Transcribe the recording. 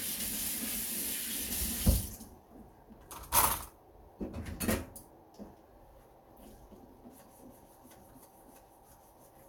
(no speech)